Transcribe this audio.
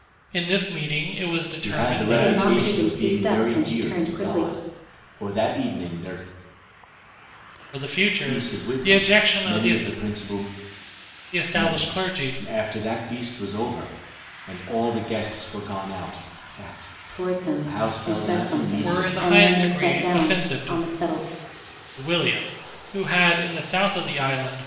In this meeting, it was determined that the reputation of being very dear to God. For that evening, for the future, the ejection of the established clergy. After that feast was over, and all the guests were gone out, towards him, the house said something, were in the highest degree offensive to William, who had in the south of the island